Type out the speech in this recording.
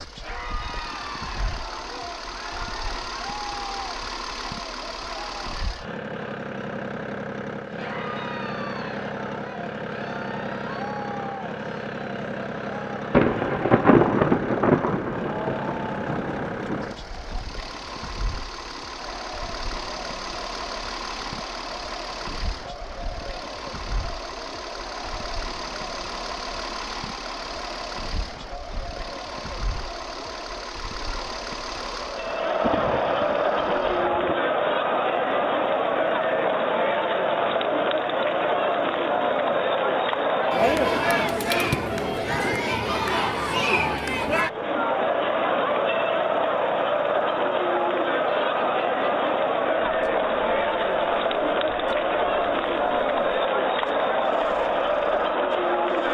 (no speech)